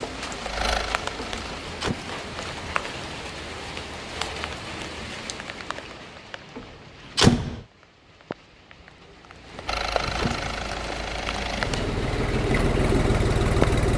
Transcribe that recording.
(no speech)